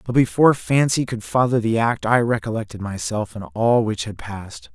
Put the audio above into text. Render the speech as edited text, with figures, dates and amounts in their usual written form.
But before fancy could father the act, I recollected myself and all which had passed.